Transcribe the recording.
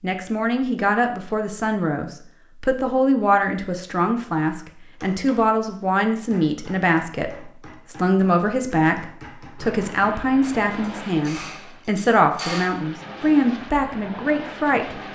Next morning he got up before the sun rose, put the holy water into a strong flask, and 2 bottles of wine and some meat in a basket, slung them over his back, took his alpine staff in his hand, and set off for the mountains. Ran back in a great fright,